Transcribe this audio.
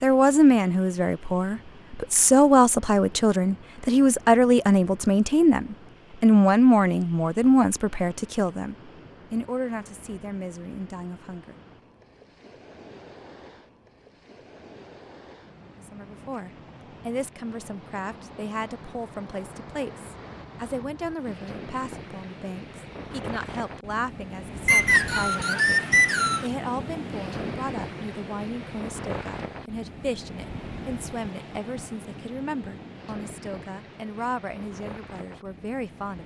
There was a man who was very poor, but so well supplied with children that he was utterly unable to maintain them, and one morning more than once prepared to kill them, in order not to see their misery in dying of hunger. The summer before, in this cumbersome craft they had to pull from place to place. As they went down the river and passed along the banks, he could not help laughing as he saw the surprise on their faces. They had all been born and brought up near the winding Conestoga, and had fished in it and swam in it ever since they could remember. Conestoga and Robert and his younger brothers were very fond of